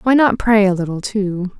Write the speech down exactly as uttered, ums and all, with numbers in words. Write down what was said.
Why not pray a little, too?